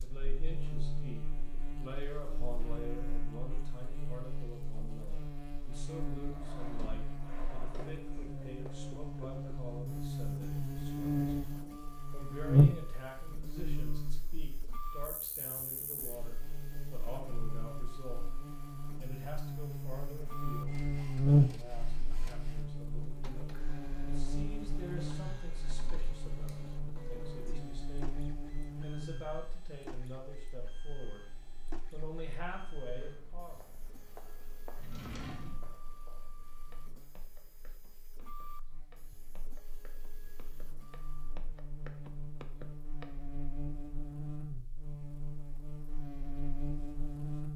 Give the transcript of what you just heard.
Lay inches deep, layer upon layer of one tiny particle upon another, and so blue, so light, that a thick but pale smoke-black column ascended into swells. From varying attacking positions, its beak darts down into the water, but often without result, and it has to go farther afield than the last captures of the field. It sees there is something suspicious about it, thinks it is mistaken, and is about to take another step forward, when only halfway it pauses.